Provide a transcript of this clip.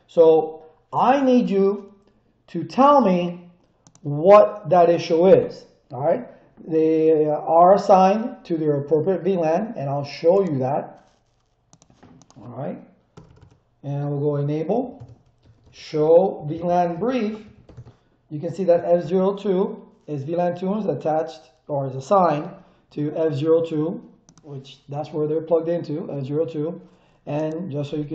So I need you to tell me what that issue is. All right, they are assigned to their appropriate VLAN, and I'll show you that. All right, and we'll go enable, show VLAN brief. You can see that F02 is VLAN 2 is attached or is assigned to F02, which that's where they're plugged into, F02. And just so you can